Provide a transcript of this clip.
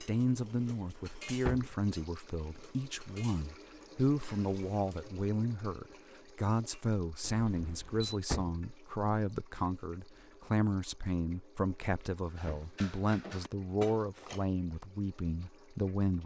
Danes of the north with fear and frenzy were filled, each one who from the wall that wailing heard God's foe sounding his grisly song, cry of the conquered, clamorous pain from captive of hell. And blent was the roar of flame with weeping, the wind